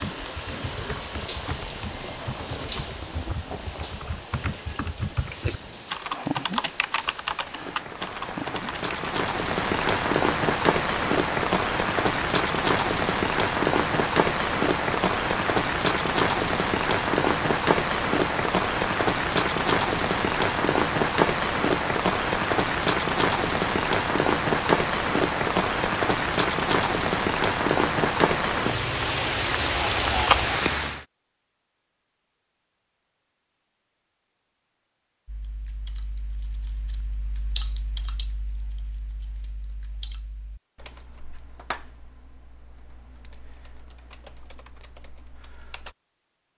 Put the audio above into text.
(no speech)